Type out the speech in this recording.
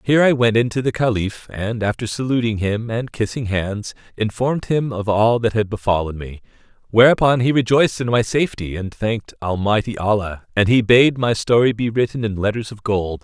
Here I went into the Caliph, and after saluting him and kissing hands, informed him of all that had befallen me. Whereupon he rejoiced in my safety, and thanked Almighty Allah, and he bade my story be written in letters of gold.